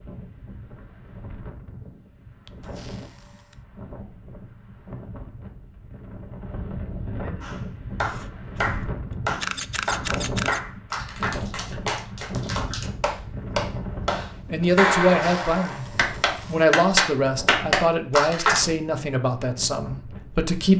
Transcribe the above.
And the other two I had by me. When I lost the rest, I thought it wise to say nothing about that sum, but to keep